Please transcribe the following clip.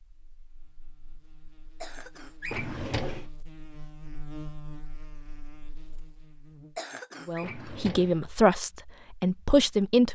Well, he gave him a thrust and pushed him into